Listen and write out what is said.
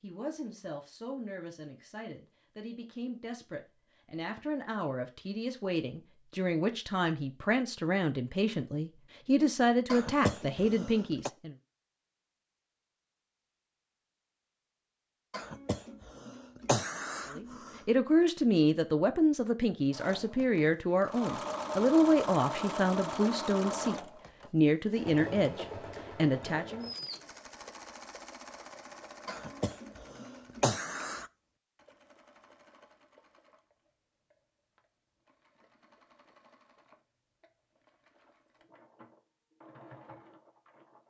He was himself so nervous and excited that he became desperate, and after an hour of tedious waiting, during which time he pranced around impatiently, he decided to attack the hated Pinkies It occurs to me that the weapons of the Pinkies are superior to our own. A little way off she found a blue stone seat, near to the inner edge, and attaching